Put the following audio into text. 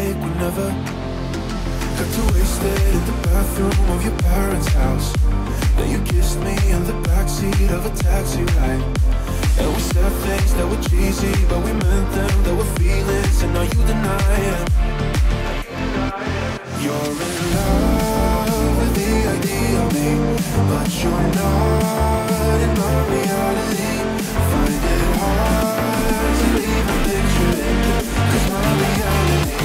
whenever got too wasted in the bathroom of your parents' house. Then you kissed me in the backseat of a taxi ride. And we said things that were cheesy, but we meant them, there were feelings, and now you deny it. You're in love with the idea of me, but you're not in my reality. Find it hard to even picture it, 'cause my reality